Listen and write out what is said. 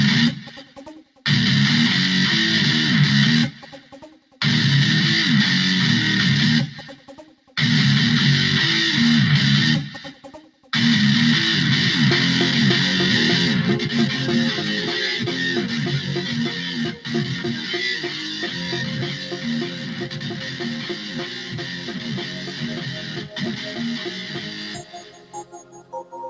(no speech)